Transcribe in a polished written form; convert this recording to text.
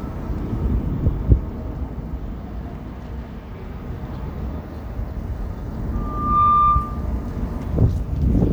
(no speech)